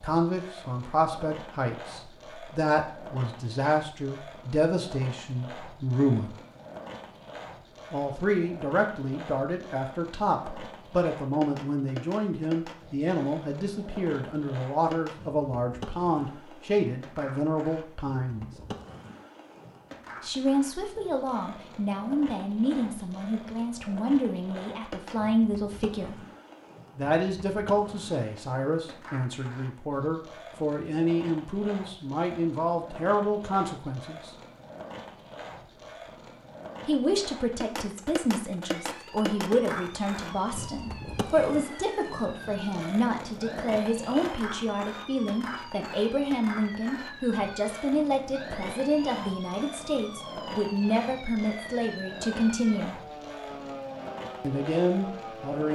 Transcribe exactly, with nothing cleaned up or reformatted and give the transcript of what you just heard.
convicts on Prospect Heights. That was disaster, devastation, ruin. All three directly darted after Top, but at the moment when they joined him, the animal had disappeared under the waters of a large pond, shaded by venerable pines. She ran swiftly along, now and then meeting someone who glanced wonderingly at the flying little figure. That is difficult to say, Cyrus, answered the reporter, for any imprudence might involve terrible consequences. He wished to protect his business interests, or he would have returned to Boston, for it was difficult for him not to declare his own patriotic feeling that Abraham Lincoln, who had just been elected President of the United States, would never permit slavery to continue. And again, uttering